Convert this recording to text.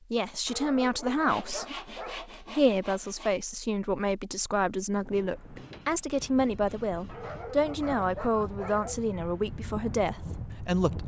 Yes, she turned me out of the house." Here Basil's face assumed what may be described as an ugly look. "As to getting money by the will, don't you know I quarrelled with Aunt Selina a week before her death?" And looked